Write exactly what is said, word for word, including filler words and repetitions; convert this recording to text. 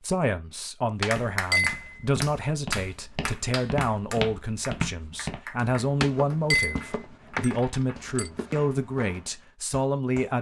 Science, on the other hand, does not hesitate to tear down old conceptions, and has only one motive, the ultimate truth. Leo the Great solemnly